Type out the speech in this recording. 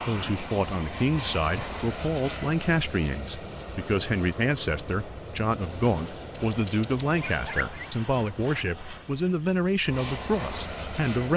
Those who fought on the king's side were called Lancastrians, because Henry's ancestor, John of Gaunt, was the Duke of Lancaster. Symbolic worship was in the veneration of the cross and of